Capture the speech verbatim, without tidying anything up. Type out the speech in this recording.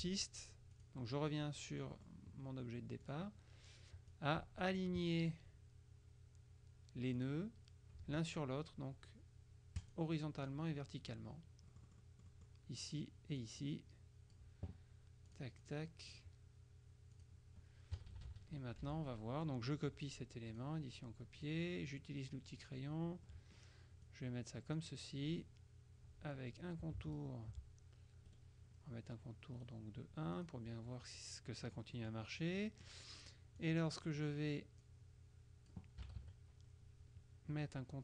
Shift, donc je reviens sur mon objet de départ, à aligner les nœuds l'un sur l'autre, donc horizontalement et verticalement. Ici et ici. Tac, tac. Et maintenant, on va voir. Donc, je copie cet élément, édition copier. J'utilise l'outil crayon. Je vais mettre ça comme ceci, avec un contour. On va mettre un contour donc de un pour bien voir si, que ça continue à marcher. Et lorsque je vais mettre un,